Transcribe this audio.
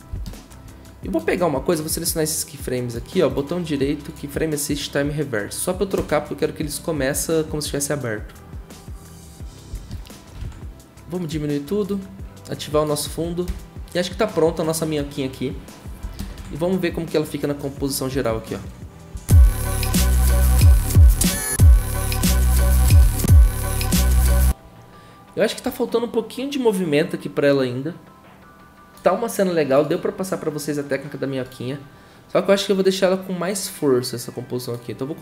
Eu vou pegar uma coisa, vou selecionar esses keyframes aqui, ó, botão direito, keyframe assist, time reverse. Só para eu trocar, porque eu quero que eles comecem como se estivesse aberto. Vamos diminuir tudo, ativar o nosso fundo. E acho que tá pronta a nossa minhoquinha aqui. E vamos ver como que ela fica na composição geral aqui, ó. Eu acho que tá faltando um pouquinho de movimento aqui pra ela ainda. Tá uma cena legal, deu pra passar pra vocês a técnica da minhoquinha. Só que eu acho que eu vou deixar ela com mais força, essa composição aqui. Então eu vou